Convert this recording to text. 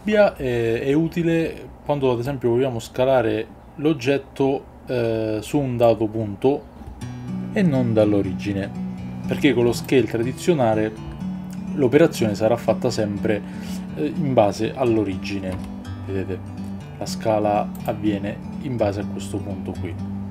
È utile quando ad esempio vogliamo scalare l'oggetto su un dato punto e non dall'origine, perché con lo scale tradizionale l'operazione sarà fatta sempre in base all'origine. Vedete, la scala avviene in base a questo punto qui.